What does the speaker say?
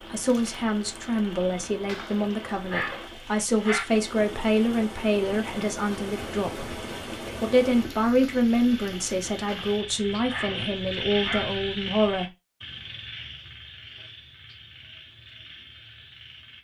I saw his hands tremble as he laid them on the coverlet. I saw his face grow paler and paler and his underlip drop. What dead and buried remembrances had I brought to life in him in all their old horror?